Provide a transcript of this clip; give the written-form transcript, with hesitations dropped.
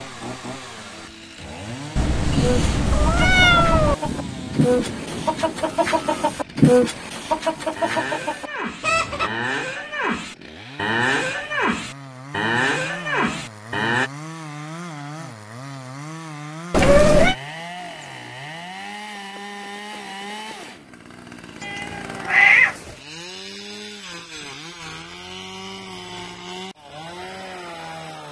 (no speech)